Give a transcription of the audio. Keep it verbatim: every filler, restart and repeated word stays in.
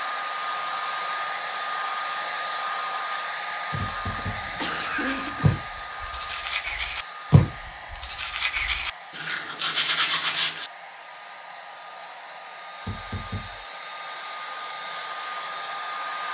(no speech)